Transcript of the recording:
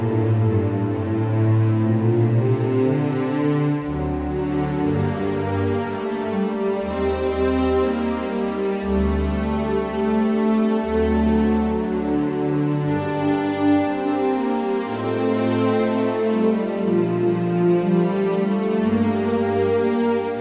(no speech)